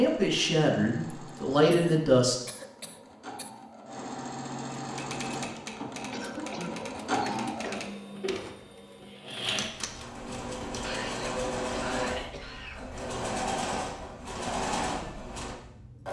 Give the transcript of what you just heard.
Camp is shattered, laid in the dust.